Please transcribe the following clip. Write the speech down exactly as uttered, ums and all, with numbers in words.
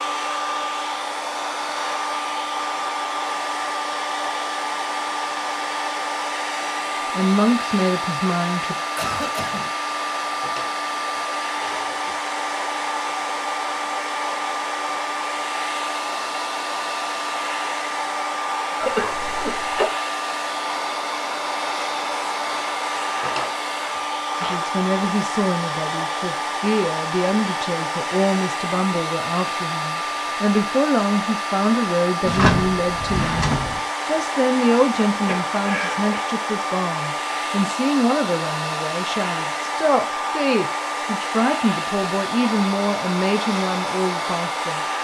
And Monk's made up his mind to It's whenever he saw anybody, for fear the Undertaker or Mister Bumble were after him, and before long he found a road that he knew led to London. Just then the old gentleman found his handkerchief was gone, and seeing Oliver running away, shouted, "Stop, thief!" which frightened the poor boy even more and made him run all the faster.